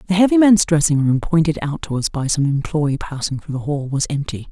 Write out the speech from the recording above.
The heavy men's dressing room pointed out to us by some employee passing through the hall was empty.